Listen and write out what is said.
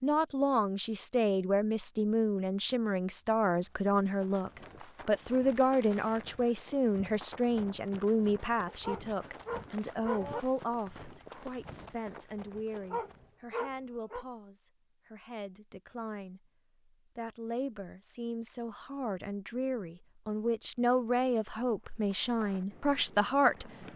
Not long she stayed where misty moon and shimmering stars could on her look, but through the garden archway soon her strange and gloomy path she took. And oh, full oft, quite spent and weary, her hand will pause, her head decline. That labour seems so hard and dreary, on which no ray of hope may shine. Crush the heart!